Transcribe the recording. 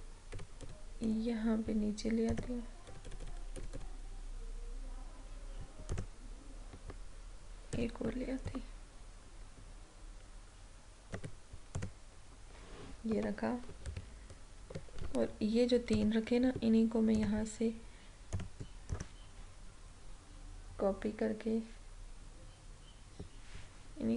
यहाँ पे नीचे ले आती हूँ, एक और ले आती, ये रखा, और ये जो 3 रखे ना, इन्हीं को मैं यहाँ से कॉपी करके